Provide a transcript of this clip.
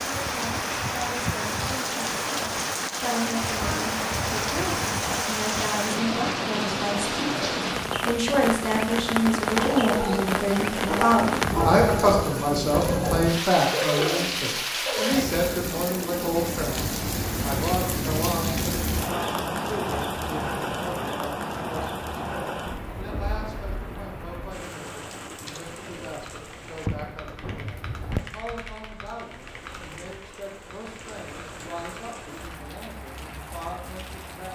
establishments originally I accustomed myself to playing fat rather than straight. And he said, good morning, like old friends. I walked. And at last, I go back up again. I call it on the valley, and they expect close friends to rise up.